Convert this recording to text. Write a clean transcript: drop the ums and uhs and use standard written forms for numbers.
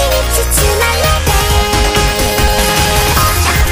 (no speech)